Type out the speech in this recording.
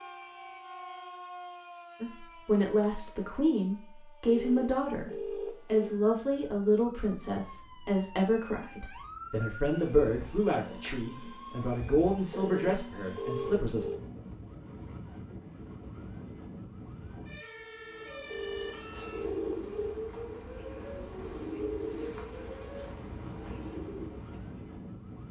When at last the queen gave him a daughter, as lovely a little princess as ever cried. Then her friend the bird flew out of the tree and brought a gold and silver dress for her and slippers as well.